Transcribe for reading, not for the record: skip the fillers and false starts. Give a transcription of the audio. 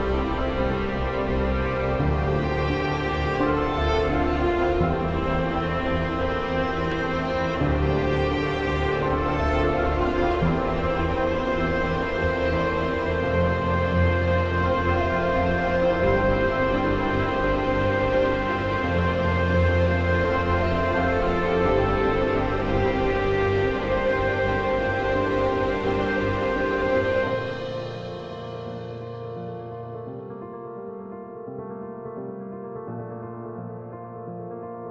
(no speech)